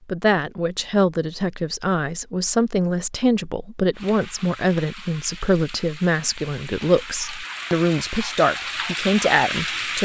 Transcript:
But that which held the detective's eyes was something less tangible, but at once more evident than superlative masculine good looks. The room was pitch dark. He came to Adam, took